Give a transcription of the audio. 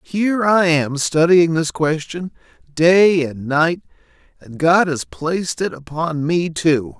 Here I am studying this question day and night, and God has placed it upon me too.